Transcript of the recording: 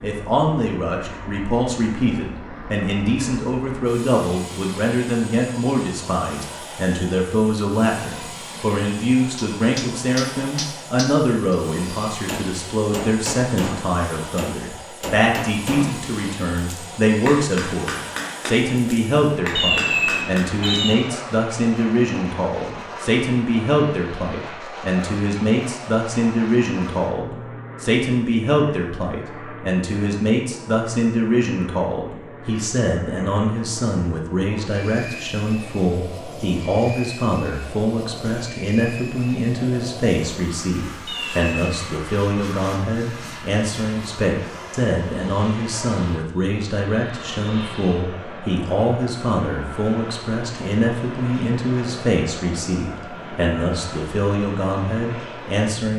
If on they rushed, repulse repeated, an indecent overthrow doubled would render them yet more despised, and to their foes a laughing. For in view stood rank of seraphim, another row in posture to disclose their second tire of thunder. Back defeated to return, they works abhorred. Satan beheld their plight, and to his mates thus in derision called. Satan beheld their plight, and to his mates thus in derision called. Satan beheld their plight, and to his mates thus in derision called. He said, and on his son with rays direct shone full, he all his Father full expressed ineffably into his face received. And thus the filial Godhead, answering spake, said, and on his Son with rays direct shone full, he all his Father full expressed ineffably into his face received. And thus the filial Godhead, answering